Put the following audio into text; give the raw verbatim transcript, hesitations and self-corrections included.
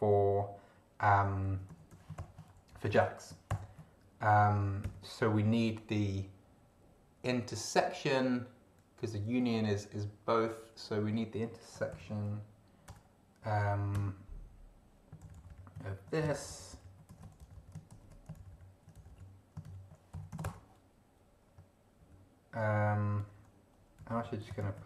for um, for jacks. Um, so we need the intersection, because the union is, is both, so we need the intersection um, of this um, I'm actually just going to